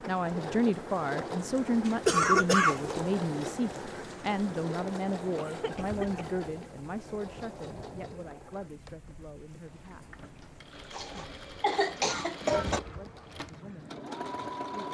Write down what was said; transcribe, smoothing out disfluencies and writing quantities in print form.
Now I have journeyed far, and sojourned much in good and evil with the maiden ye seek, and, though not a man of war, with my loins girded, and my sword sharpened, yet would I gladly strike a blow in her behalf.